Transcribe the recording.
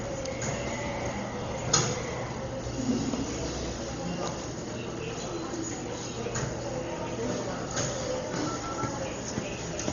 (no speech)